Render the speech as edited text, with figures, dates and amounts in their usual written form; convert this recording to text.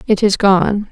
It is gone.